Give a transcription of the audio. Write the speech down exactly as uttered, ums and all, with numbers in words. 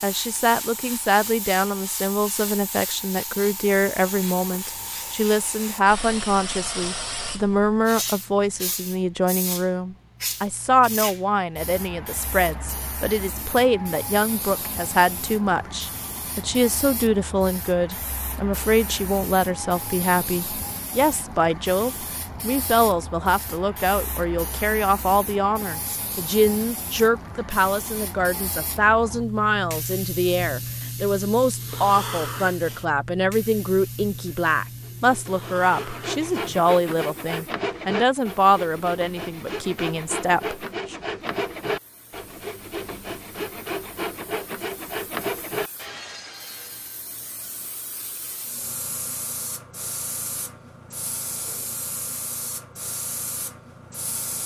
As she sat looking sadly down on the symbols of an affection that grew dearer every moment, she listened half unconsciously to the murmur of voices in the adjoining room. "I saw no wine at any of the spreads, but it is plain that young Brooke has had too much. But she is so dutiful and good, I'm afraid she won't let herself be happy. Yes, by Jove, we fellows will have to look out, or you'll carry off all the honors." The gins jerked the palace and the gardens a thousand miles into the air. There was a most awful thunderclap, and everything grew inky black. Must look her up. She's a jolly little thing, and doesn't bother about anything but keeping in step.